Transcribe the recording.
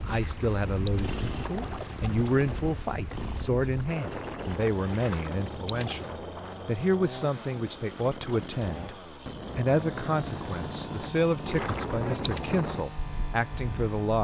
I still had a loaded pistol, and you were in full fight, sword in hand. And they were many and influential, that here was something which they ought to attend, and as a consequence the sale of tickets by Mr. Kinsale, acting for the lodge,